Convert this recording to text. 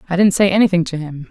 I didn't say anything to him.